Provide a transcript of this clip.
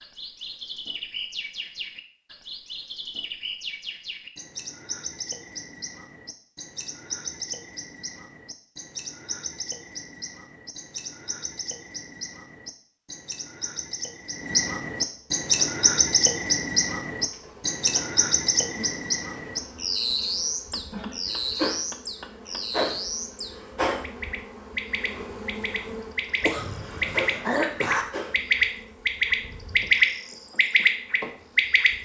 (no speech)